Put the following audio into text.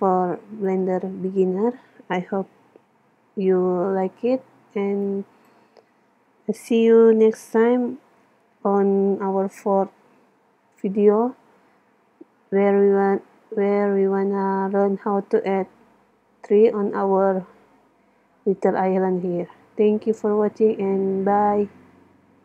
for Blender beginner. I hope you like it, and I see you next time on our 4th video where we wanna learn how to add tree on our little island here. Thank you for watching, and bye.